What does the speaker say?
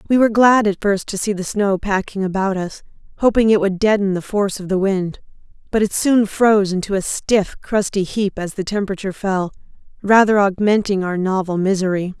We were glad at first to see the snow packing about us, hoping it would deaden the force of the wind, but it soon froze into a stiff, crusty heap as the temperature fell, rather augmenting our novel misery.